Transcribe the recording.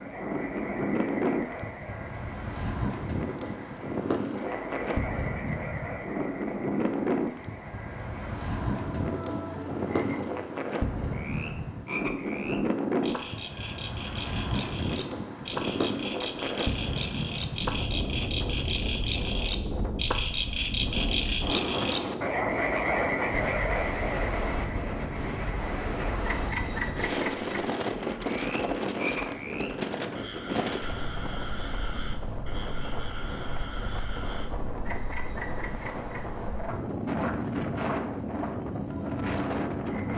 (no speech)